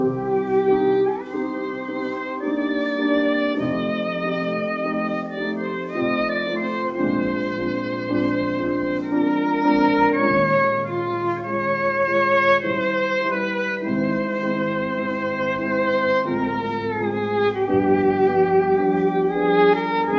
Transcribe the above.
(no speech)